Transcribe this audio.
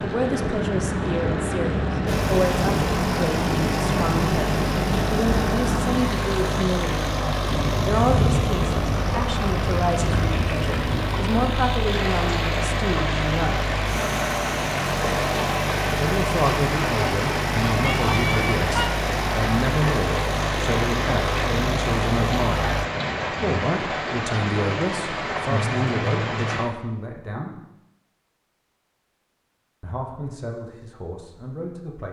Where this pleasure is severe and serious, or where its object is great and strong and heavy, or when there is some degree of humility involved, in all of these cases, the passion which arises from the pleasure is more properly denominated esteem than love. All right, return the ogress, fastening the rope which Halfman let down. Halfman saddled his horse and rode to the place